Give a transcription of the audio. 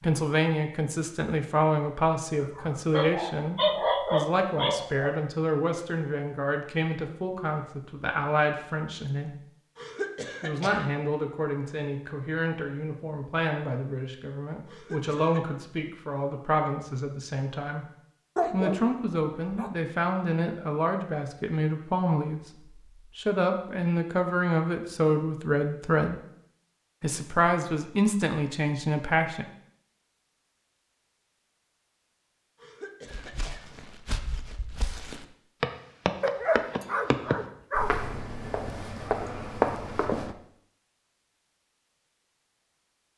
Pennsylvania, consistently following a policy of conciliation, was likewise spared until her western vanguard came into full conflict with the allied French and Indians. It was not handled according to any coherent or uniform plan by the British government, which alone could speak for all the provinces at the same time. When the trunk was opened, they found in it a large basket made of palm leaves, shut up and the covering of it sewed with red thread. His surprise was instantly changed in a passion.